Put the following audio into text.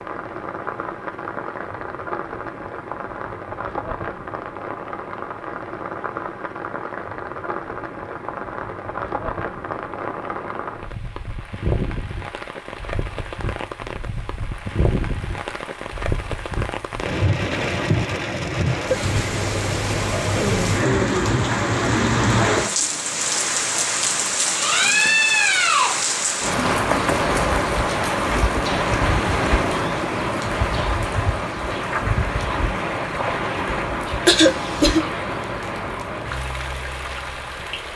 (no speech)